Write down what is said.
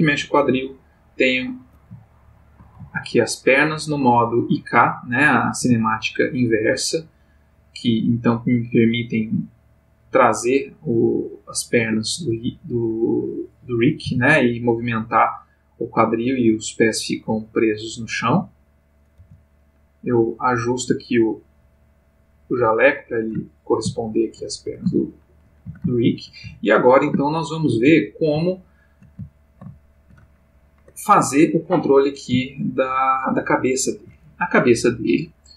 mexe o quadril. Tenho aqui as pernas no modo IK, né, a cinemática inversa, que então me permitem trazer as pernas do Rick, né, e movimentar o quadril e os pés ficam presos no chão. Eu ajusto aqui o jaleco para ele corresponder aqui às pernas do Rick. E agora então nós vamos ver como fazer o controle aqui da cabeça dele. A cabeça dele